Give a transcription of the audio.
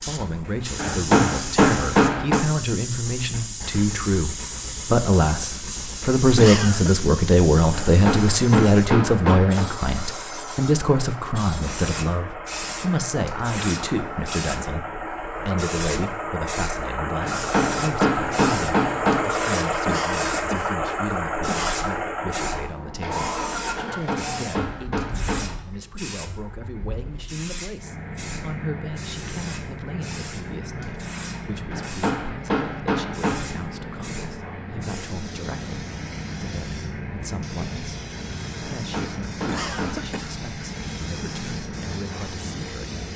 Following Rachel to the room of terror, he found her information too true. But alas, for the prosaicness of this workaday world, they had to assume the attitudes of lawyer and client, and discourse of crime instead of love. I must say, I do too, Mr. Denzil. Ended the lady, with a fascinating blend. As he finished reading the previous note, which he laid on the table. She turns the scale 8 to 15 and is pretty well broke every weighing machine in the place. On her bed, she cannot have lain the previous night, which was proof positive that she was an announced accomplice. In fact, told me directly, with some bluntness, that she had been free as she expects, never returning and were glad to see her again.